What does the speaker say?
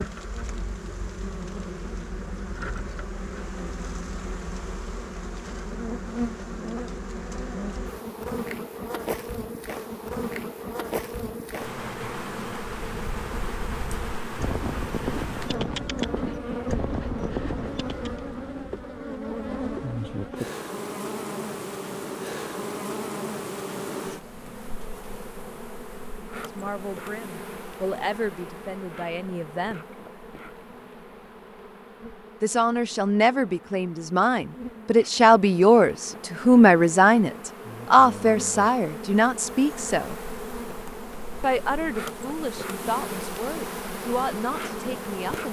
Marble brim will ever be defended by any of them. This honor shall never be claimed as mine, but it shall be yours, to whom I resign it. Ah, fair sire, do not speak so. If I uttered a foolish and thoughtless word, you ought not to take me up in